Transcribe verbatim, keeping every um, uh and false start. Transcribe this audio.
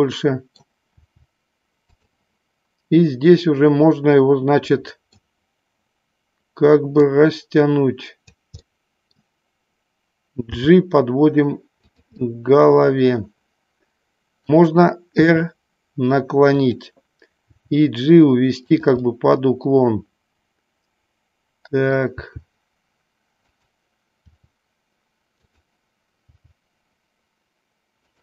больше. И здесь уже можно его, значит, как бы растянуть. G подводим к голове. Можно R наклонить. И G увести как бы под уклон. Так.